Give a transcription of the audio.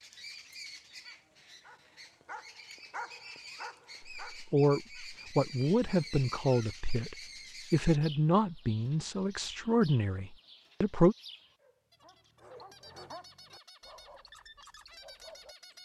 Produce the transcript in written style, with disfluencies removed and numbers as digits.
or what would have been called a pit if it had not been so extraordinary. It approached